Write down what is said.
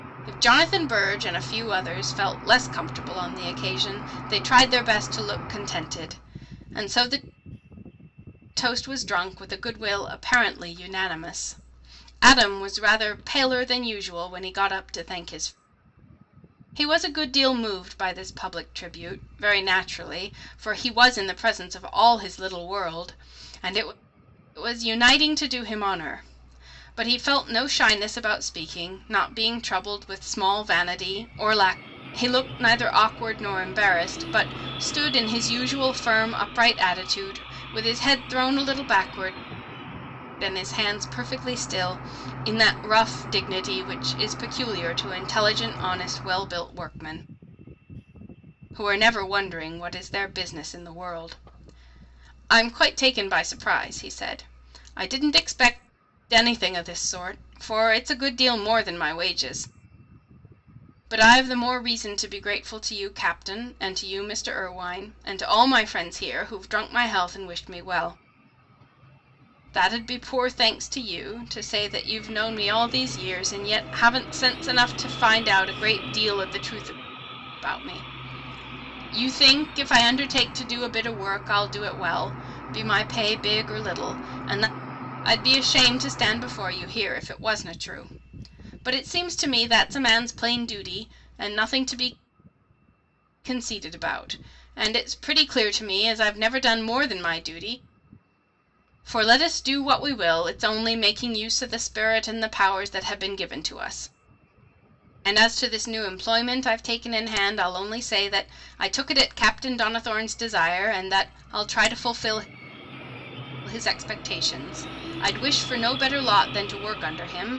If Jonathan Burge and a few others felt less comfortable on the occasion, they tried their best to look contented, and so the toast was drunk with a goodwill apparently unanimous. Adam was rather paler than usual when he got up to thank his friend. He was a good deal moved by this public tribute, very naturally, for he was in the presence of all his little world, and it was uniting to do him honour. But he felt no shyness about speaking, not being troubled with small vanity or lack. He looked neither awkward nor embarrassed, but stood in his usual firm, upright attitude, with his head thrown a little backward and his hands perfectly still, in that rough dignity which is peculiar to intelligent, honest, well-built workmen, who are never wondering what is their business in the world. "I'm quite taken by surprise," he said. "I didn't expect anything of this sort, for it's a good deal more than my wages. But I've the more reason to be grateful to you, Captain, and to you, Mr. Irwine, and to all my friends here who've drunk my health and wished me well. That'd be poor thanks to you, to say that you've known me all these years and yet haven't sense enough to find out a great deal of the truth about me. You think if I undertake to do a bit of work, I'll do it well, be my pay big or little, and that I'd be ashamed to stand before you here if it wasna true. But it seems to me that's a man's plain duty, and nothing to be conceited about, and it's pretty clear to me as I've never done more than my duty. For let us do what we will, it's only making use of the spirit and the powers that have been given to us. And as to this new employment I've taken in hand, I'll only say that I took it at Captain Donnithorne's desire, and that I'll try to fulfil his expectations. I'd wish for no better lot than to work under him,